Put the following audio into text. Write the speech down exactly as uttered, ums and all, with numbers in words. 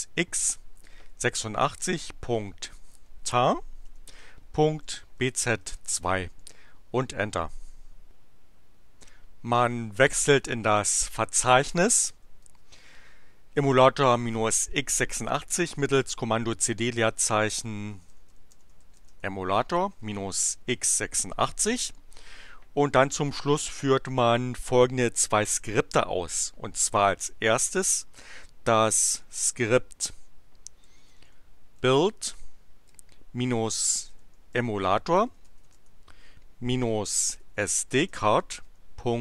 ist x sechsundachtzig Punkt tar Punkt b z zwei und Enter. Man wechselt in das Verzeichnis Emulator-x sechsundachtzig mittels Kommando cd Leerzeichen Emulator-x sechsundachtzig und dann zum Schluss führt man folgende zwei Skripte aus. Und zwar als erstes das Skript build-emulator-sdcard